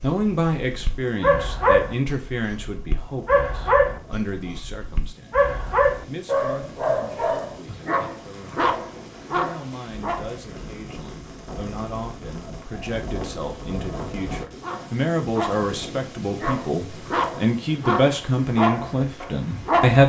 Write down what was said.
Knowing by experience that interference would be hopeless under these circumstances, Miss Garth turned sharply to Lady Philorea. The female mind does occasionally, though not often, project itself into the future. The Marrables are a respectable people, and keep the best company in Clifton. They have